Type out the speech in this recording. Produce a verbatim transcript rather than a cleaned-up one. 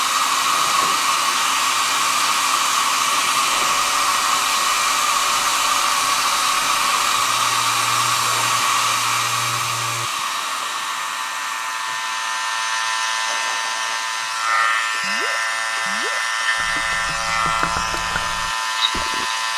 (no speech)